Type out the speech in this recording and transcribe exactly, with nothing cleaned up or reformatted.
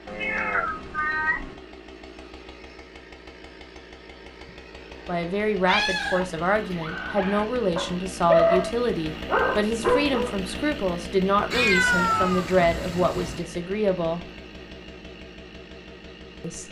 by a very rapid course of argument had no relation to solid utility, but his freedom from scruples did not release him from the dread of what was disagreeable.